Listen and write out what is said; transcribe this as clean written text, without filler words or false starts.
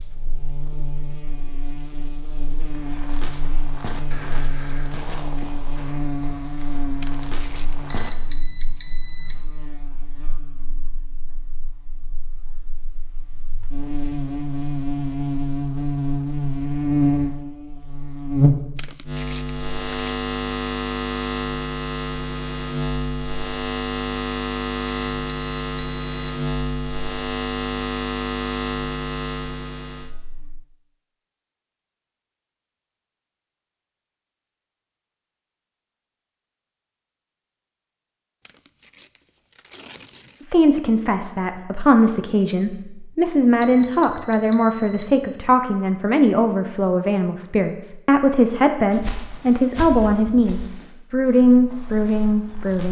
Fain to confess that, upon this occasion, Mrs. Madden talked rather more for the sake of talking than from any overflow of animal spirits. Sat with his head bent and his elbow on his knee, brooding.